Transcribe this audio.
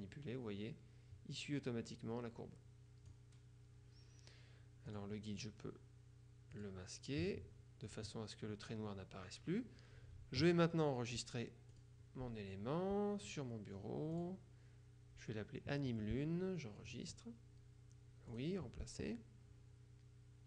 manipuler, vous voyez, il suit automatiquement la courbe. Alors le guide, je peux le masquer de façon à ce que le trait noir n'apparaisse plus. Je vais maintenant enregistrer mon élément sur mon bureau. Je vais l'appeler Anime Lune, j'enregistre. Oui, remplacer.